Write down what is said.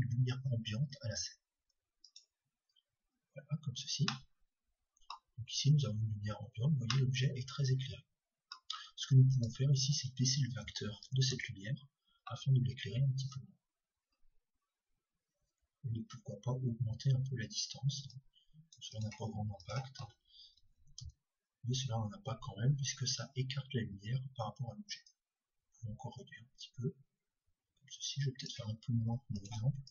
une lumière ambiante à la scène. Voilà, comme ceci. Donc ici, nous avons une lumière ambiante. Vous voyez, l'objet est très éclairé. Ce que nous pouvons faire ici, c'est baisser le facteur de cette lumière afin de l'éclairer un petit peu moins. Et pourquoi pas augmenter un peu la distance. Cela n'a pas grand impact. Mais cela en a pas quand même, puisque ça écarte la lumière par rapport à l'objet. Nous pouvons encore réduire un petit peu. Comme ceci, je vais peut-être faire un peu moins pour mon exemple.